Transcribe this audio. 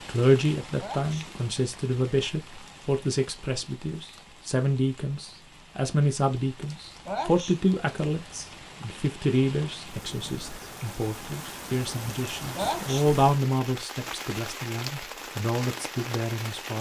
Clergy at that time consisted of a bishop, 4 to 6 presbyters, 7 deacons, as many subdeacons, 42 acolytes, and 50 readers, exorcists, and porters, fearsome magicians, all down the marble steps to bless the land, and all that stood there in his